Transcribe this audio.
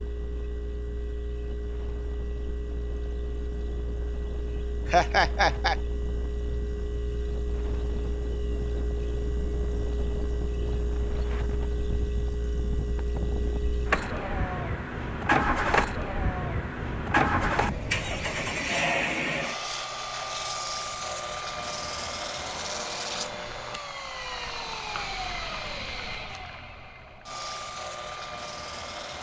(no speech)